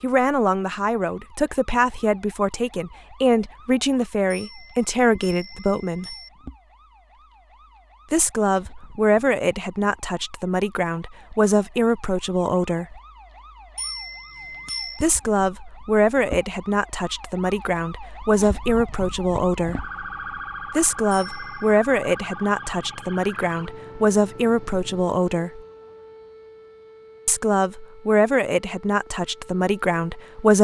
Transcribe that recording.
He ran along the high road, took the path he had before taken, and, reaching the ferry, interrogated the boatman. This glove, wherever it had not touched the muddy ground, was of irreproachable odor. This glove, wherever it had not touched the muddy ground, was of irreproachable odor. This glove, wherever it had not touched the muddy ground, was of irreproachable odor. This glove, wherever it had not touched the muddy ground, was